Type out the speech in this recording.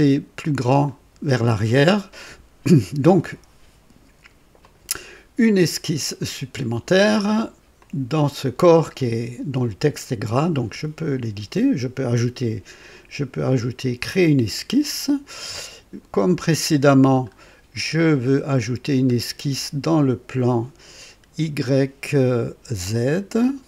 et plus grand vers l'arrière. Donc, une esquisse supplémentaire dans ce corps dont le texte est gras, donc je peux l'éditer, je peux ajouter, créer une esquisse. Comme précédemment, je veux ajouter une esquisse dans le plan YZ.